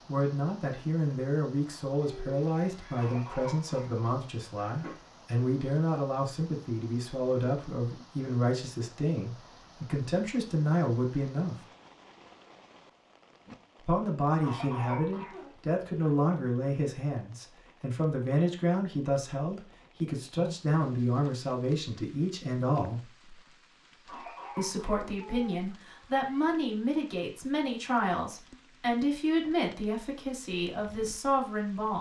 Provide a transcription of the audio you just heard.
Were it not that here and there a weak soul is paralyzed by the presence of the monstrous lie, and we dare not allow sympathy to be swallowed up or even righteous disdain, a contemptuous denial would be enough. Upon the body he inhabited, death could no longer lay his hands, and from the vantage ground he thus held, he could stretch down the arm of salvation to each and all. I support the opinion that money mitigates many trials, and if you admit the efficacy of this sovereign balm,